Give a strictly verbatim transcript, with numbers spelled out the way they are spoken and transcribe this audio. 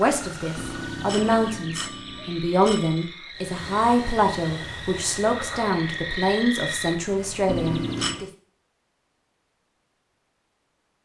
West of this are the mountains, and beyond them is a high plateau which slopes down to the plains of Central Australia.